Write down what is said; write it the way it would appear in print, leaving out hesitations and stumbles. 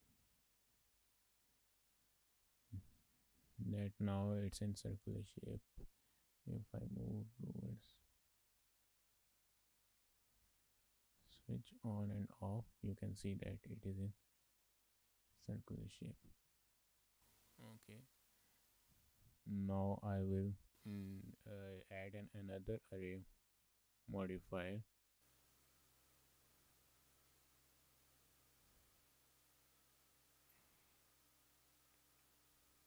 that now it's in circular shape. If I move towards switch on and off, you can see that it is in circular shape. Okay, now I will add another array modifier.